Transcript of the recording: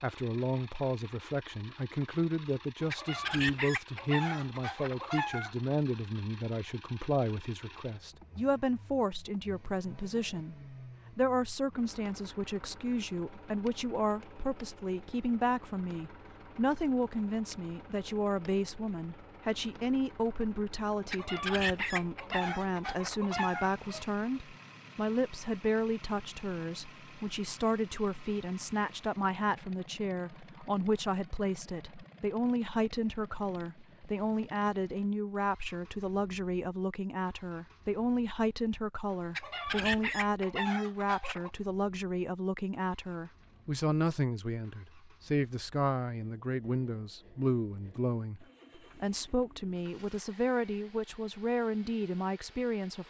After a long pause of reflection, I concluded that the justice due both to him and my fellow creatures demanded of me that I should comply with his request. You have been forced into your present position. There are circumstances which excuse you, and which you are purposely keeping back from me. Nothing will convince me that you are a base woman. Had she any open brutality to dread from Van Brandt as soon as my back was turned? My lips had barely touched hers when she started to her feet and snatched up my hat from the chair on which I had placed it. They only heightened her color. They only added a new rapture to the luxury of looking at her. They only heightened her color. They only added a new rapture to the luxury of looking at her. We saw nothing as we entered, save the sky and the great windows, blue and glowing. And spoke to me with a severity which was rare indeed in my experience of